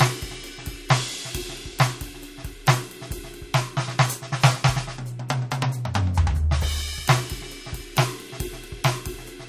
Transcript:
(no speech)